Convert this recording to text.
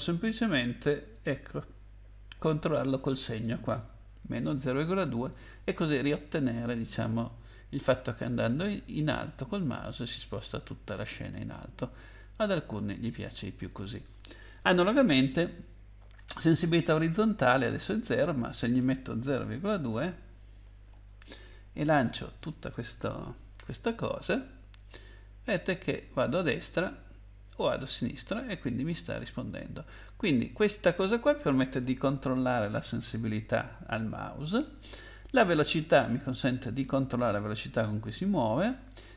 semplicemente, ecco, controllarlo col segno qua, meno 0,2, e così riottenere, diciamo, il fatto che andando in alto col mouse si sposta tutta la scena in alto. Ad alcuni gli piace di più così. Analogamente, sensibilità orizzontale adesso è 0, ma se gli metto 0,2 e lancio tutta questa cosa, vedete che vado a destra o vado a sinistra e quindi mi sta rispondendo. Quindi questa cosa qua permette di controllare la sensibilità al mouse, la velocità mi consente di controllare la velocità con cui si muove,